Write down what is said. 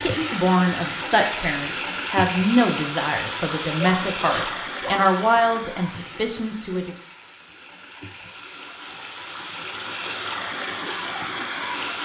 Kittens born of such parents have no desire for the domestic hearth and are wild and suspicious to a degree.